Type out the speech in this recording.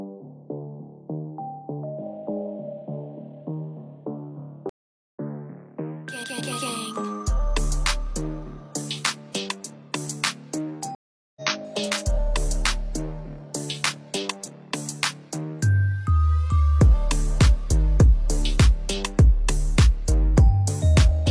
(no speech)